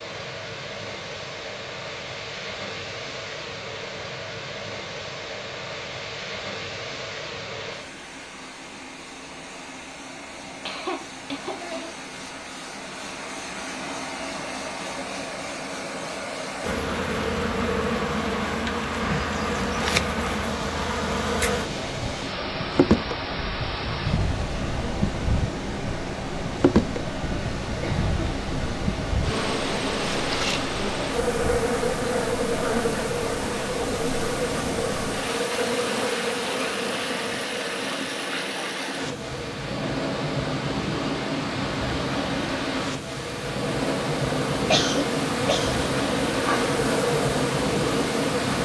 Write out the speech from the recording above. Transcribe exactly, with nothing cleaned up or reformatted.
(no speech)